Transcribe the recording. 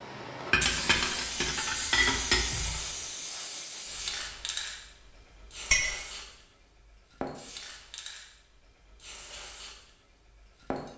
(no speech)